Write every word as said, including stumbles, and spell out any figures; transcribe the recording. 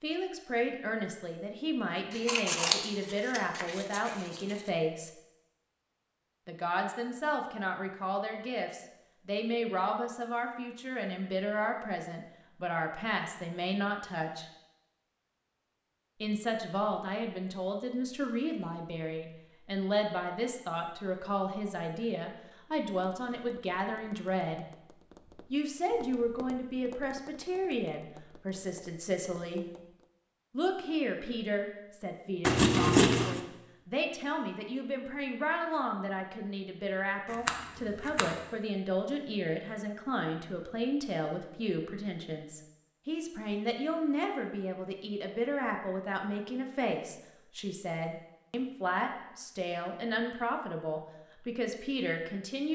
Felix prayed earnestly that he might be enabled to eat a bitter apple without making a face. The gods themselves cannot recall their gifts. They may rob us of our future and embitter our present, but our past they may not touch. In such vault, I had been told, did Mister Reed lie buried, and led by this thought to recall his idea, I dwelt on it with gathering dread. "You said you were going to be a Presbyterian," persisted Cicely. "Look here, Peter," said Felix solemnly. "They tell me that you've been praying right along that I couldn't eat a bitter apple." To the public, for the indulgent ear it has inclined to a plain tale with few pretensions. "He's praying that you'll never be able to eat a bitter apple without making a face," she said, flat, stale, and unprofitable, because Peter continued